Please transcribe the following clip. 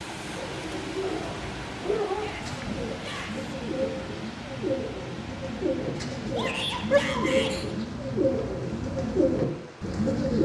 (no speech)